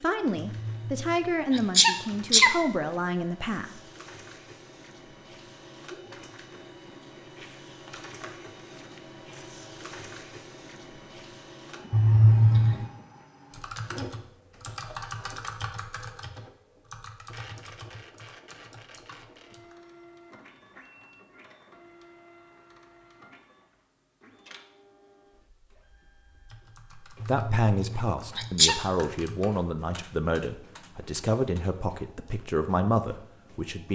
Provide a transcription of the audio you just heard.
Finally, the tiger and the monkey came to a cobra lying in the path. That pang is past, and the apparel she had worn on the night of the murder had discovered in her pocket the picture of my mother, which had been